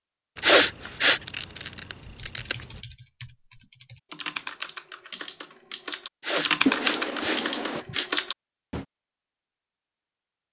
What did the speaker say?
(no speech)